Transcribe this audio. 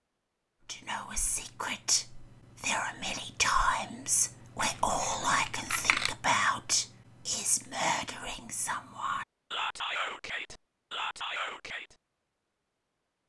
Do you know a secret? There are many times where all I can think about is murdering someone.